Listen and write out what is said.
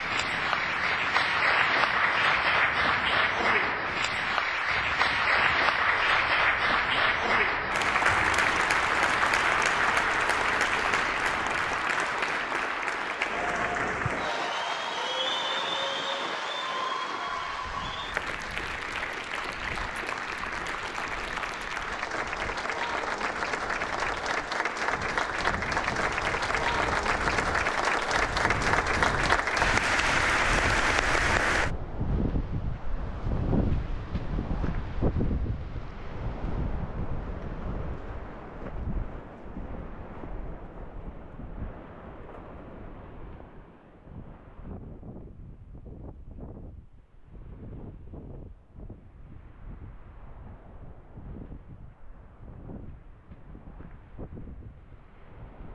(no speech)